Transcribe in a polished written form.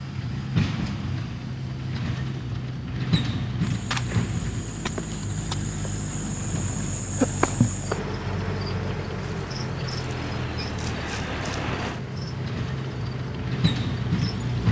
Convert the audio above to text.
(no speech)